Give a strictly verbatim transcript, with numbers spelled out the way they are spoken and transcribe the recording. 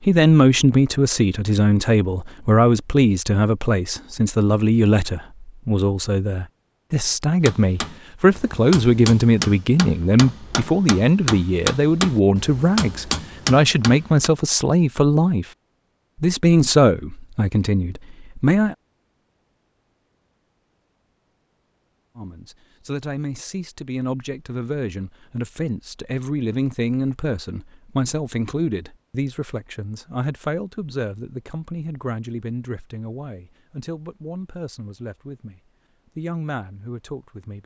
He then motioned me to a seat at his own table, where I was pleased to have a place, since the lovely Yoletta was also there. This staggered me, for if the clothes were given to me at the beginning, then before the end of the year they would be worn to rags, and I should make myself a slave for life. This being so, I continued, may I garments, so that I may cease to be an object of aversion and offence to every living thing and person, myself included. These reflections, I had failed to observe that the company had gradually been drifting away, until but one person was left with me, the young man who had talked with me